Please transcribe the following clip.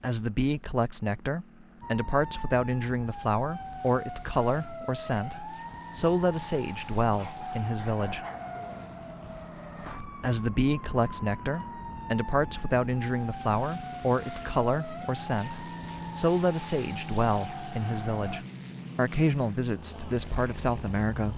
As the bee collects nectar and departs without injuring the flower, or its color or scent, so let a sage dwell in his village. As the bee collects nectar and departs without injuring the flower, or its color or scent, so let a sage dwell in his village. Our occasional visits to this part of South America